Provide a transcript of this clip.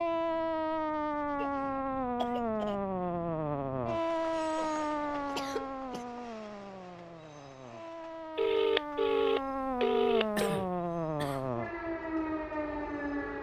(no speech)